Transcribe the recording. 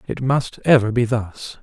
It must ever be thus.